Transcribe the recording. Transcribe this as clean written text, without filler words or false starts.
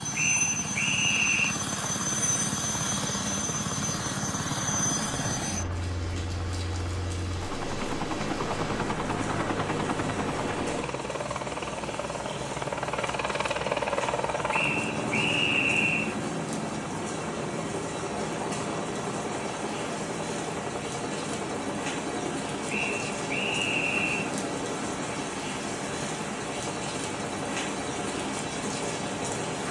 (no speech)